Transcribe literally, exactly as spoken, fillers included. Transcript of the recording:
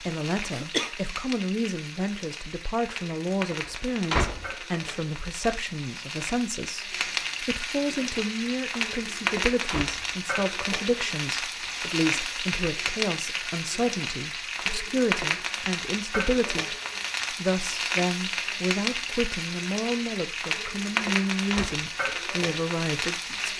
In the latter, if common reason ventures to depart from the laws of experience and from the perceptions of the senses, it falls into mere inconceivabilities and self-contradictions, at least into a chaos, uncertainty, obscurity, and instability. Thus, then, without quitting the moral knowledge of common human reason, we have arrived at its